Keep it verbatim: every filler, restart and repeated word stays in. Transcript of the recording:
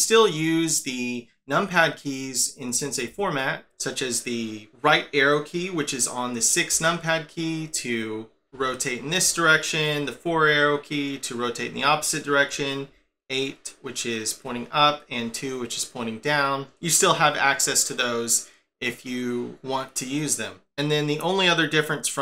still use the numpad keys in Sensei format, such as the right arrow key, which is on the six numpad key to rotate in this direction, the four arrow key to rotate in the opposite direction, eight, which is pointing up, and two, which is pointing down. You still have access to those if you want to use them. And then the only other difference from